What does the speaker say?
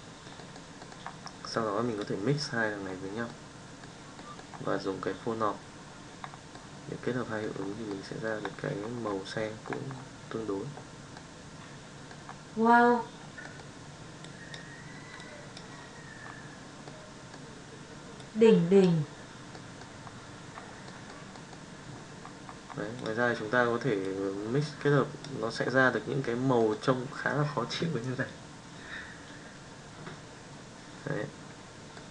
Sau đó mình có thể mix hai thằng này với nhau và dùng cái phone knob để kết hợp hai hiệu ứng thì mình sẽ ra được cái màu xanh cũng tương đối. Wow. Đỉnh. Đấy, ngoài ra chúng ta có thể mix kết hợp, nó sẽ ra được những cái màu trông khá là khó chịu như thế này. Đấy.